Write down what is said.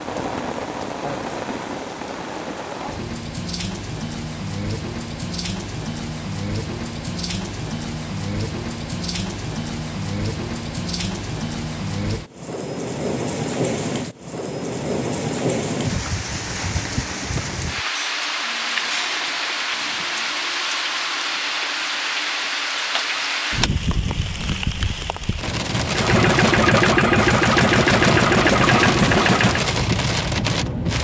(no speech)